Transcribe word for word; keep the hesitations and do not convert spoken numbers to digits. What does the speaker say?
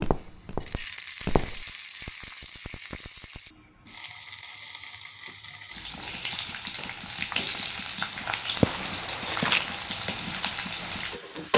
(no speech)